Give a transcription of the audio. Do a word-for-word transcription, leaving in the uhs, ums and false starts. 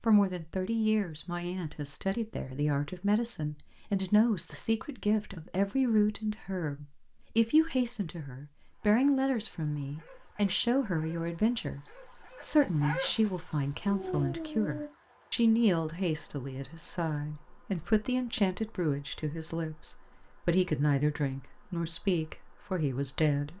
For more than thirty years my aunt has studied there the art of medicine, and knows the secret gift of every root and herb. If you hasten to her, bearing letters from me, and show her your adventure, certainly she will find counsel and cure." She kneeled hastily at his side, and put the enchanted brewage to his lips, but he could neither drink nor speak, for he was dead.